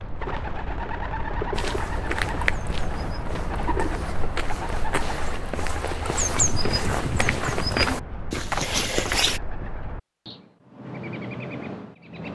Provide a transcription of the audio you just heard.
(no speech)